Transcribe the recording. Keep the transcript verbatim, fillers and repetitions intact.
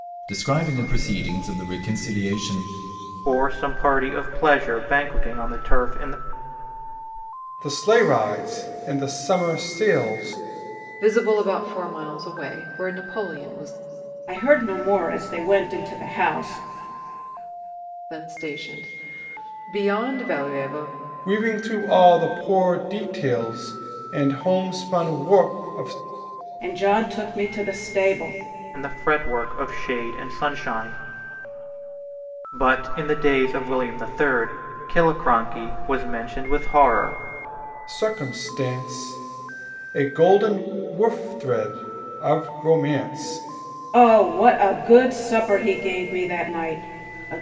describing the proceedings of the reconciliation, or some party of pleasure banqueting on the turf in the the sleigh rides and the summer sails, visible about four miles away, where Napoleon was. I heard no more as they went into the house, then stationed. Beyond Valjevo, weaving through all the poor details and homespun warp of. And John took me to the stable, and the fretwork of shade and sunshine. But in the days of William the Third, Killiecrankie was mentioned with horror. Circumstance, a golden woof thread of romance. Oh, what a good supper he gave me that night.